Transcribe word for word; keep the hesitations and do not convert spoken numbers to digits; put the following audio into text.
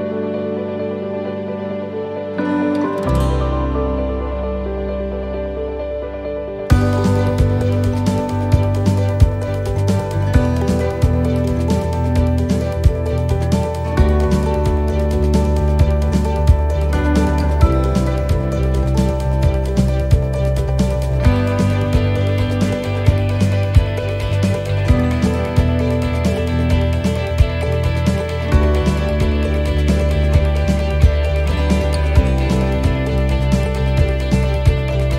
(no speech)